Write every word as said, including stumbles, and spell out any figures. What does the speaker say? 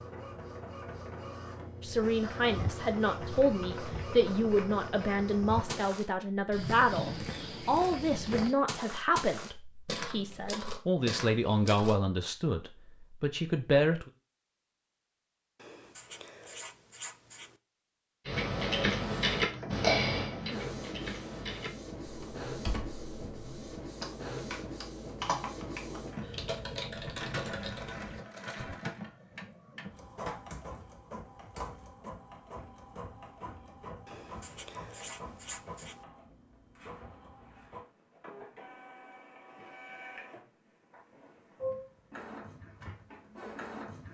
Serene Highness had not told me that you would not abandon Moscow without another battle. All this would not have happened," he said. All this Lady Ongar well understood, but she could bear it.